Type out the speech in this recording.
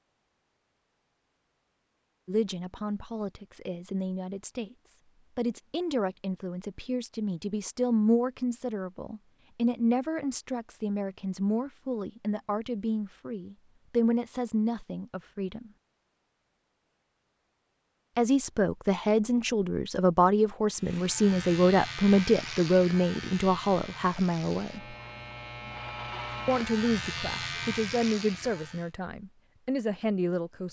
Religion upon politics is in the United States, but its indirect influence appears to me to be still more considerable, and it never instructs the Americans more fully in the art of being free than when it says nothing of freedom." As he spoke, the heads and shoulders of a body of horsemen were seen as they rode up from a dip the road made into a hollow half a mile away. "I want to lose the craft, which has done me good service in her time, and is a handy little coast